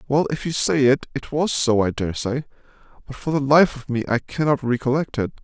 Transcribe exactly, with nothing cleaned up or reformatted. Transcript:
Well, if you say it, it was so, I dare say. But for the life of me, I cannot recollect it.